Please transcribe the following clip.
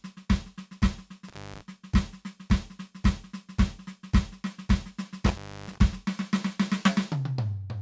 (no speech)